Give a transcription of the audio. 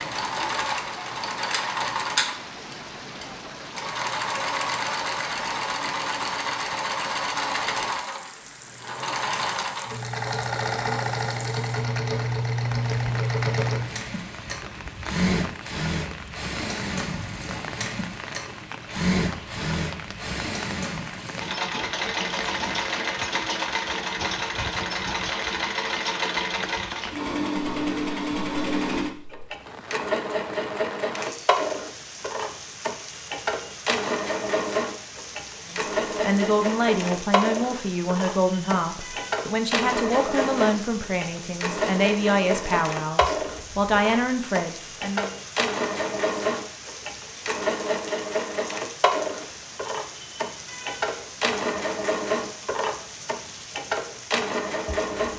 And the Golden Lady will play no more for you on her golden harp, but when she had to walk home alone from prayer meetings and AVIS powwows, while Diana and Fred and Meg...